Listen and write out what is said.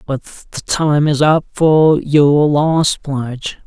But the time is up for your last pledge.